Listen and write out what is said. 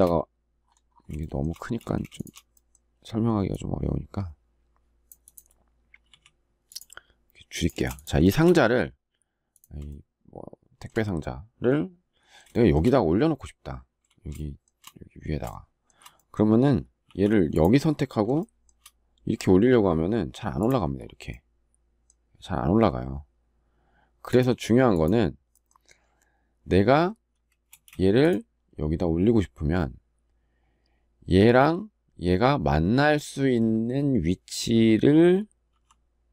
여기다가 이게 너무 크니까 좀 설명하기가 좀 어려우니까 줄일게요. 자, 이 상자를 택배 상자를 내가 여기다가 올려놓고 싶다. 여기 위에다가. 그러면은 얘를 여기 선택하고 이렇게 올리려고 하면은 잘 안 올라갑니다. 이렇게 잘 안 올라가요. 그래서 중요한 거는 내가 얘를 여기다 올리고 싶으면 얘랑 얘가 만날 수 있는 위치를